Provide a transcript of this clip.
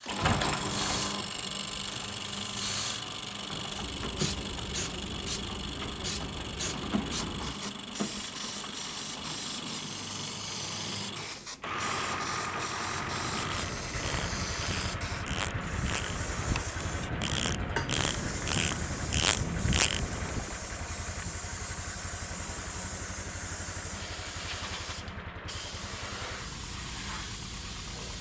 (no speech)